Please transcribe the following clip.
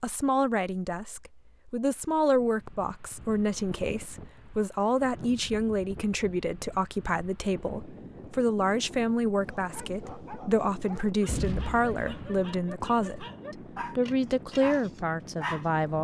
A small writing desk, with a smaller work box or knitting case, was all that each young lady contributed to occupy the table, for the large family work basket, though often produced in the parlor, lived in the closet. To read the clearer parts of the Bible,